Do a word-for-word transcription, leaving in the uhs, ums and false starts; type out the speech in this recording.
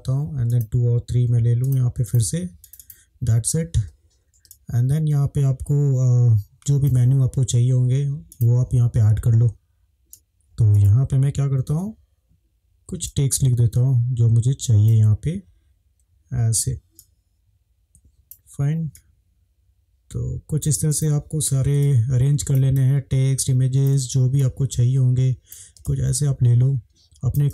हूँ and then to और three मैं ले लूँ यहाँ पे फिर से, दैट्स इट। एंड देन यहाँ पे आपको जो भी मेन्यू आपको चाहिए होंगे वो आप यहाँ पे ऐड कर लो। तो यहाँ पे मैं क्या करता हूँ, कुछ टेक्स्ट लिख देता हूँ जो मुझे चाहिए यहाँ पे ऐसे, फाइन। तो कुछ इस तरह से आपको सारे अरेंज कर लेने हैं, टेक्स्ट, इमेजेस जो भी आपको चाहिए होंगे कुछ ऐसे आप ले लो अपने